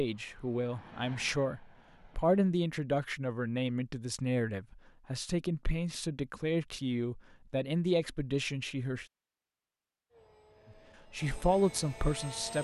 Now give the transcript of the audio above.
page who will, I'm sure, pardon the introduction of her name into this narrative, has taken pains to declare to you that in the expedition she followed some persons step